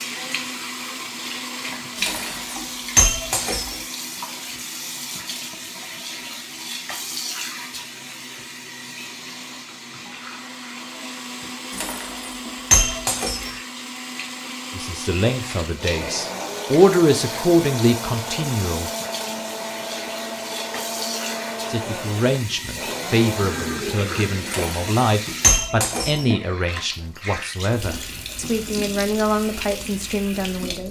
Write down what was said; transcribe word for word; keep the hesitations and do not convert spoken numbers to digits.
This is the length of the days. Order is accordingly continual. Specific arrangement favorable to a given form of life, but any arrangement whatsoever. Sweeping and running along the pipes and streaming down the windows.